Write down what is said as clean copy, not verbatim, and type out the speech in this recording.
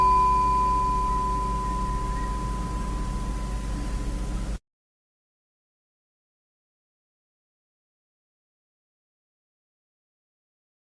(no speech)